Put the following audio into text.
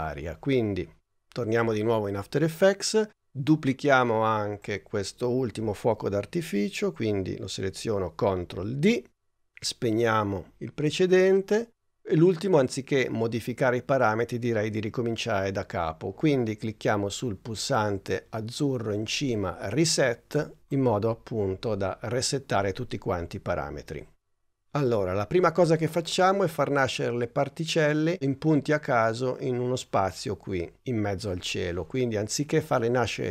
aria. Quindi torniamo di nuovo in After Effects, duplichiamo anche questo ultimo fuoco d'artificio, quindi lo seleziono CTRL D, spegniamo il precedente e l'ultimo, anziché modificare i parametri, direi di ricominciare da capo. Quindi clicchiamo sul pulsante azzurro in cima Reset, in modo appunto da resettare tutti quanti i parametri. Allora, la prima cosa che facciamo è far nascere le particelle in punti a caso in uno spazio qui in mezzo al cielo, quindi anziché farle nascere